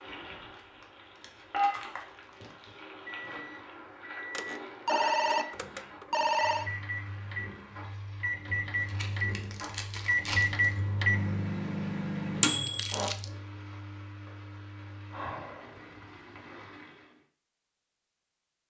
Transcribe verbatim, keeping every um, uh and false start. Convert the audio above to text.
(no speech)